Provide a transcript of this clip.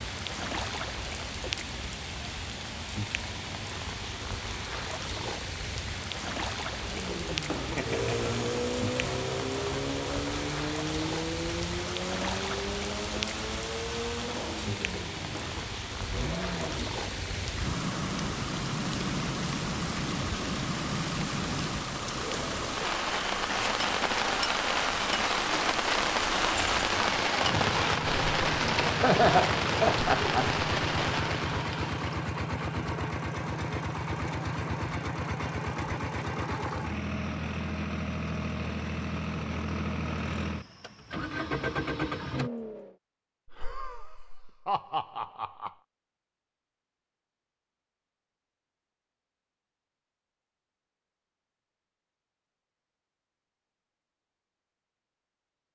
(no speech)